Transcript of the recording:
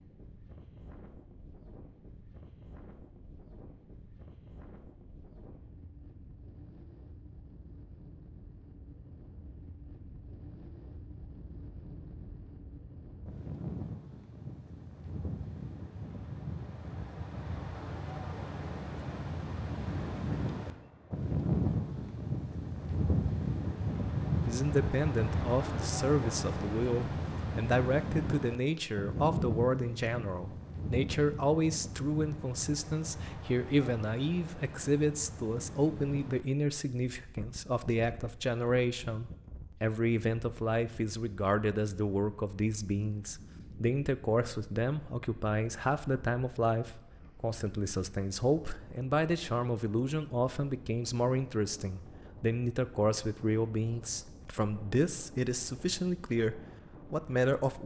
is independent of the service of the will and directed to the nature of the world in general. Nature, always true and consistent, here even naive, exhibits to us openly the inner significance of the act of generation. Every event of life is regarded as the work of these beings. The intercourse with them occupies half the time of life, constantly sustains hope, and by the charm of illusion often becomes more interesting than intercourse with real beings. From this, it is sufficiently clear what manner of